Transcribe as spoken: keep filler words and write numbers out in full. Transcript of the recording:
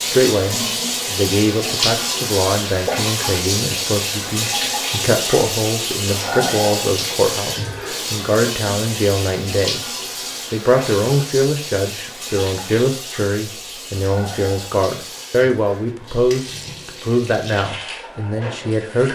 Straightway they gave up the practice of law and banking and trading and storekeeping, and cut portholes in the brick walls of the courthouse, and guarded town and jail night and day. They brought their own fearless judge, their own fearless jury, and their own fearless guard. Very well, we propose to prove that now. And then she had heard